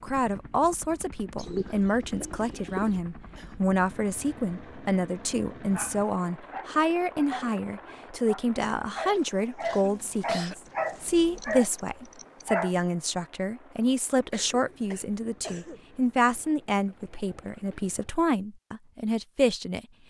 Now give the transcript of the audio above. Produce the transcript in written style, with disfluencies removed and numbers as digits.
crowd of all sorts of people and merchants collected round him. One offered a sequin, another 2, and so on, higher and higher, till they came to 100 gold sequins. "See, this way," said the young instructor, and he slipped a short fuse into the tube and fastened the end with paper and a piece of twine, and had fished in it